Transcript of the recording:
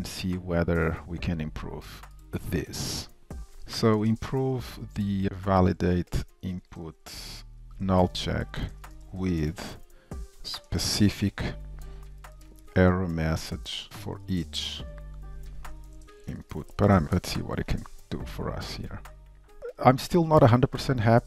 see whether we can improve this. So improve the validate input null check with specific error message for each input parameter. Let's see what it can do for us here. I'm still not 100% happy